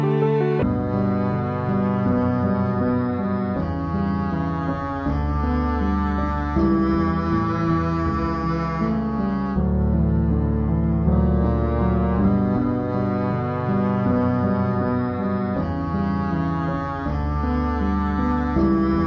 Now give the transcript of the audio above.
(no speech)